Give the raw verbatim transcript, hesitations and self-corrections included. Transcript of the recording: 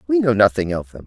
We know nothing of them.